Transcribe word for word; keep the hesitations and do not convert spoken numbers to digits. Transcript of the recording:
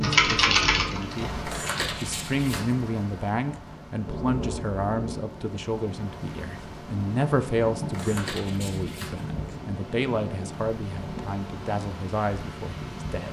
this person's opportunity. He springs nimbly on the bank and plunges her arms up to the shoulders into the air, and never fails to bring poor Molly to the bank, and the daylight has hardly had time to dazzle his eyes before he is dead.